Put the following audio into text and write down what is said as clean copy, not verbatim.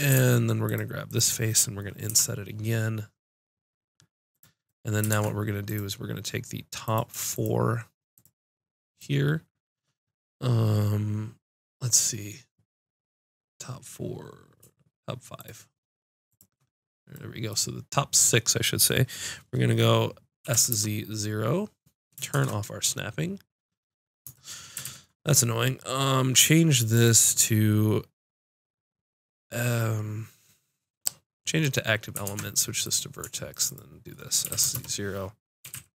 And then we're going to grab this face and we're going to inset it again. And then now what we're going to do is we're going to take the top 4 here. Let's see. Top 4, top 5. There we go. So the top 6, I should say. We're going to go SZ0, turn off our snapping. That's annoying. Change this to change it to active element, switch this to vertex, and then do this SZ0,